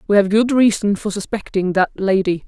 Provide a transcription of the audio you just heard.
We have good reason for suspecting that lady.